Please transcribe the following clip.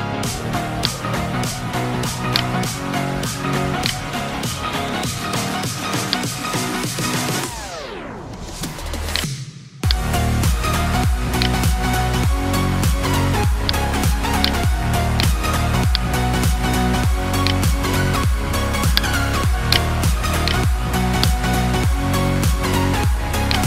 (no speech)